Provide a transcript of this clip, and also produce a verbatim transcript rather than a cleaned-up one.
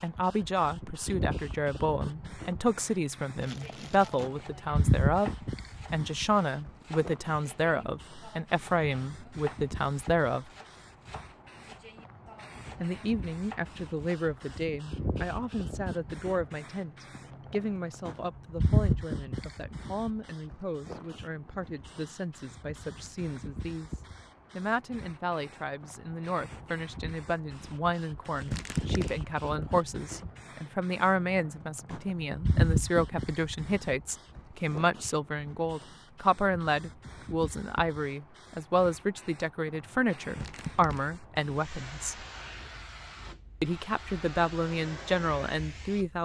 And Abijah pursued after Jeroboam, and took cities from him, Bethel with the towns thereof, and Jeshanah with the towns thereof, and Ephraim with the towns thereof. In the evening, after the labor of the day, I often sat at the door of my tent, giving myself up to the full enjoyment of that calm and repose which are imparted to the senses by such scenes as these. The mountain and valley tribes in the north furnished in abundance wine and corn, sheep and cattle and horses, and from the Arameans of Mesopotamia and the Syro-Cappadocian Hittites came much silver and gold, copper and lead, wools and ivory, as well as richly decorated furniture, armor, and weapons. He captured the Babylonian general and three thousand